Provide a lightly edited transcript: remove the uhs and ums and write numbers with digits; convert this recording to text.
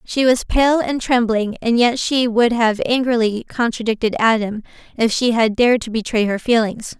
She was pale and trembling, and yet she would have angrily contradicted Adam if she had dared to betray her feelings.